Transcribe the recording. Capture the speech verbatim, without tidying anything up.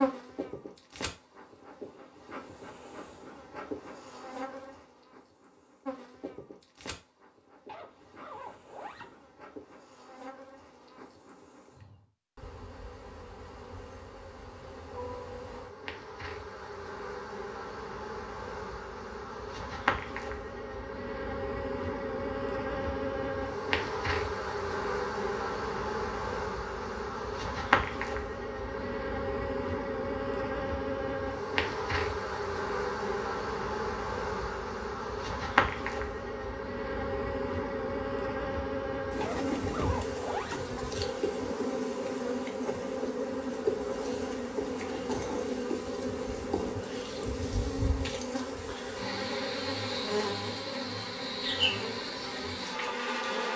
(no speech)